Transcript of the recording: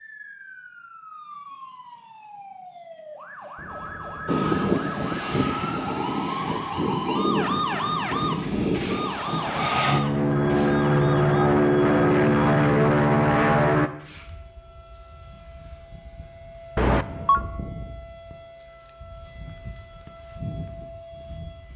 (no speech)